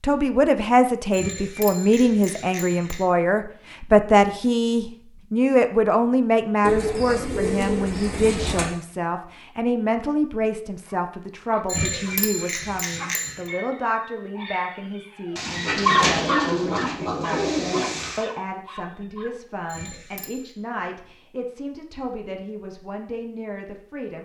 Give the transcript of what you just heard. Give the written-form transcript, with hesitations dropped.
Toby would have hesitated before meeting his angry employer, but that he knew it would only make matters worse for him when he did show himself, and he mentally braced himself for the trouble which he knew was coming. The little doctor leaned back in his seat and they added something to his fun, and each night it seemed to Toby that he was one day nearer the freedom